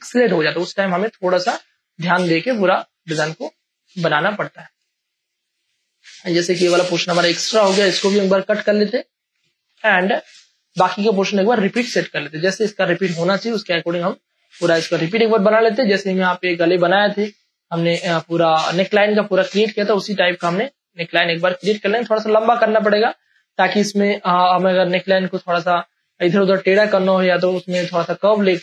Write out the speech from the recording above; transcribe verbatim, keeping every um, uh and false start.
Accelerate हो जाता है, उस टाइम हमें थोड़ा सा ध्यान देके पूरा डिजाइन को बनाना पड़ता है। जैसे कि ये वाला पोर्शन हमारा एक्स्ट्रा हो गया, इसको भी एक बार कट कर लेते एंड बाकी का पोर्शन एक बार रिपीट सेट कर लेते। जैसे इसका रिपीट होना चाहिए उसके अकॉर्डिंग हम पूरा इसका रिपीट एक बार बना लेते। जैसे यहाँ पे गले बनाए थे हमने, पूरा नेकलाइन का पूरा क्रिएट किया था, उसी टाइप का हमने नेकलाइन एक बार क्रिएट कर लेंगे। थोड़ा सा लंबा करना पड़ेगा ताकि इसमें हमें अगर नेकलाइन को थोड़ा सा इधर उधर टेढ़ा करना हो या तो उसमें थोड़ा सा कर्व ले